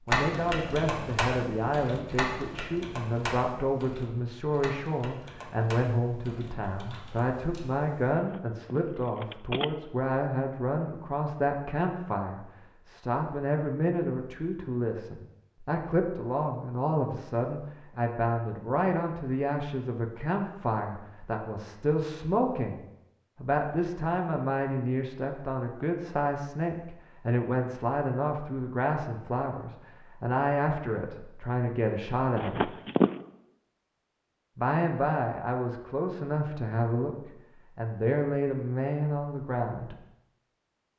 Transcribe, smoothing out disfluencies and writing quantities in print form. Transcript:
When they got abreast the head of the island they quit shooting and dropped over to the Missouri shore and went home to the town. So I took my gun and slipped off towards where I had run across that campfire, stopping every minute or two to listen. I clipped along, and all of a sudden I bounded right onto the ashes of a campfire that was still smoking. About this time I mighty near stepped on a good-sized snake, and it went sliding off through the grass and flowers, and I after it, trying to get a shot at it. By and by I was close enough to have a look, and there lay the man on the ground.